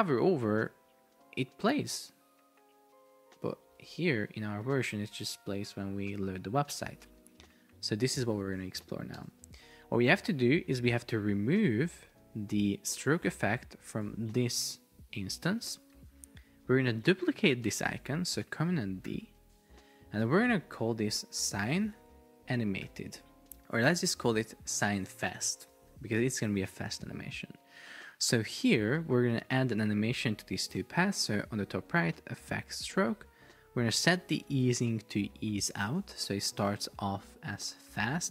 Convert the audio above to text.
hover over, it plays. But here in our version, it just plays when we load the website. So this is what we're going to explore now. What we have to do is we have to remove the stroke effect from this instance. We're going to duplicate this icon, so Command D, and we're going to call this sign animated, or let's just call it sign fast, because it's going to be a fast animation. So here we're going to add an animation to these two paths. So on the top right, effect stroke, we're going to set the easing to ease out, so it starts off as fast